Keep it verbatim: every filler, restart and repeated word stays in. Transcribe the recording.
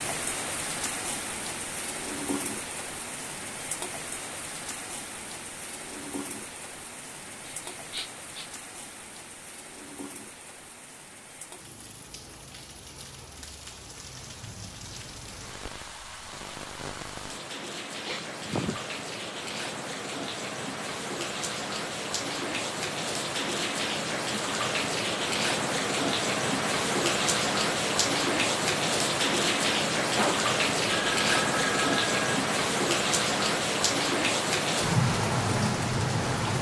(no speech)